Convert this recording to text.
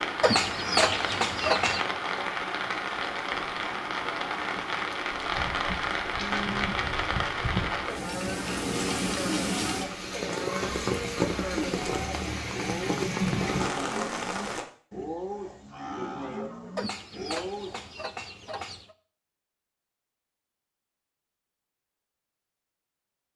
(no speech)